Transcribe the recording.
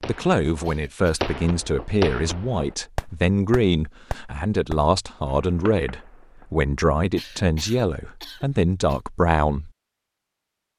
The clove, when it first begins to appear, is white, then green, and at last hard and red. When dried, it turns yellow, and then dark brown.